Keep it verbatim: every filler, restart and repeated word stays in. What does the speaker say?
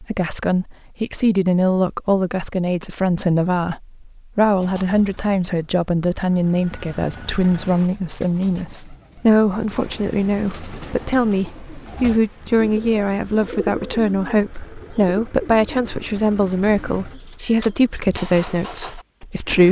a Gascon, he exceeded in ill luck all the Gasconades of France and Navarre. Raoul had a hundred times heard Job and D'Artagnan named together as the twins Romulus and Remus. No, unfortunately no. But tell me, you who during a year I have loved without return or hope. No, but by a chance which resembles a miracle, she has a duplicate of those notes. If true,